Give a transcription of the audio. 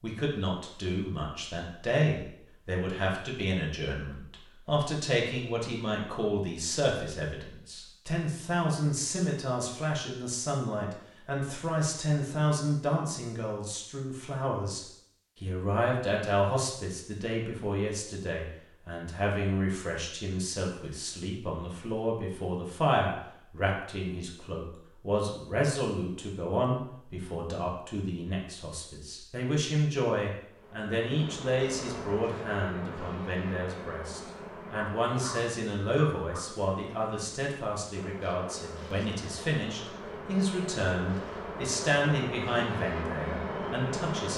We could not do much that day. There would have to be an adjournment. After taking what he might call the surface evidence, 10,000 scimitars flash in the sunlight, and thrice 10,000 dancing girls strew flowers. He arrived at our hospice the day before yesterday, and having refreshed himself with sleep on the floor before the fire, wrapped in his cloak, was resolute to go on before dark to the next hospice. They wish him joy, and then each lays his broad hand upon Vendere's breast, and one says in a low voice, while the other steadfastly regards him, when it is finished, he has returned, is standing behind Vendere, and touches